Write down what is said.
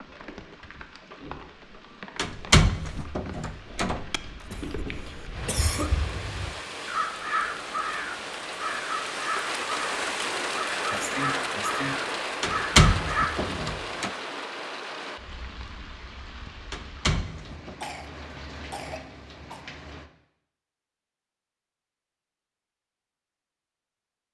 (no speech)